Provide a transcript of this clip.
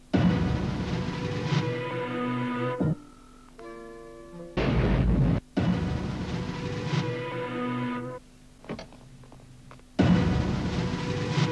(no speech)